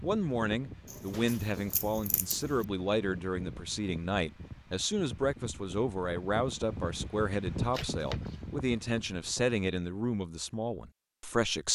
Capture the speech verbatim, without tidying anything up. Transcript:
One morning, the wind having fallen considerably lighter during the preceding night, as soon as breakfast was over, I roused up our square-headed topsail with the intention of setting it in the room of the small one. Fresh